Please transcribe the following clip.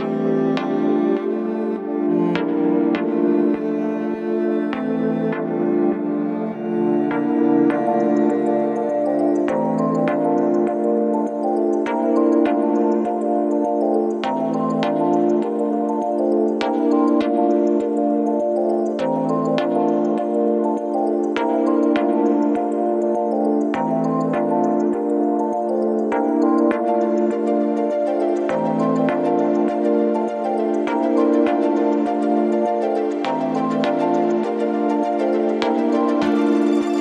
(no speech)